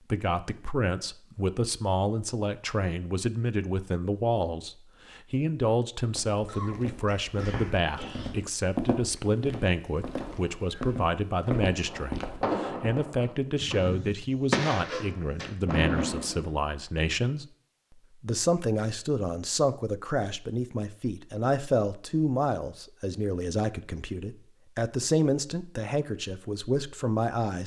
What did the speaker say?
The Gothic prince, with a small and select train, was admitted within the walls. He indulged himself in the refreshment of the bath, accepted a splendid banquet, which was provided by the magistrate, and affected to show that he was not ignorant of the manners of civilized nations. The something I stood on sunk with a crash beneath my feet, and I fell 2 miles, as nearly as I could compute it. At the same instant, the handkerchief was whisked from my eyes,